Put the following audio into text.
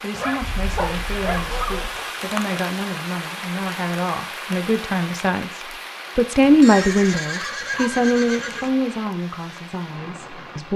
There's so much nicer than freeway on the street, but then I got none of the money, and no one had it all, and a good time besides. But standing by the window, he suddenly flung his arm across his eyes.